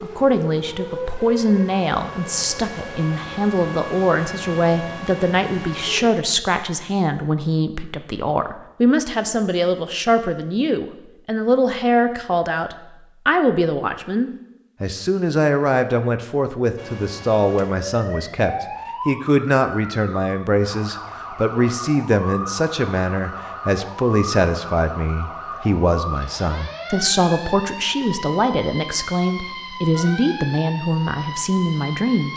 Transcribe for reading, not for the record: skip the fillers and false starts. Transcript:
Accordingly, she took a poisoned nail and stuck it in the handle of the oar in such a way that the knight would be sure to scratch his hand when he picked up the oar. "We must have somebody a little sharper than you." And the little hare called out, "I will be the watchman." As soon as I arrived, I went forthwith to the stall where my son was kept. He could not return my embraces, but received them in such a manner as fully satisfied me he was my son. Then saw the portrait she was delighted, and exclaimed, "It is indeed the man whom I have seen in my dreams."